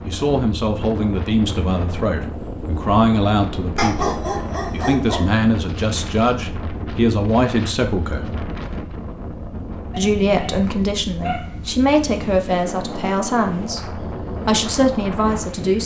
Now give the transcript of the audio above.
He saw himself holding the Deemster by the throat, and crying aloud to the people, "You think this man is a just judge? He is a whited sepulchre." Juliet, unconditionally. She may take her affairs out of Hale's hands. I should certainly advise her to do